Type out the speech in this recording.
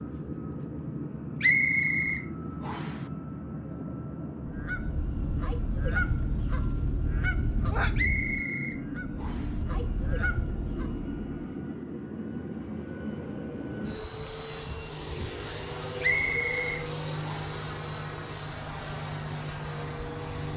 (no speech)